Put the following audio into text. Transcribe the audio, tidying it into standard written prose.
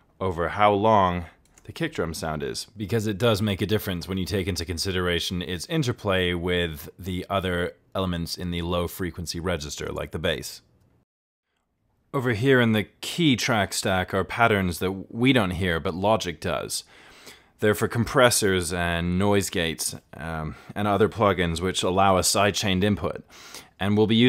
over how long the kick drum sound is, because it does make a difference when you take into consideration its interplay with the other elements in the low frequency register, like the bass. Over here in the key track stack are patterns that we don't hear, but Logic does. They're for compressors and noise gates and other plugins which allow a sidechained input, and we'll be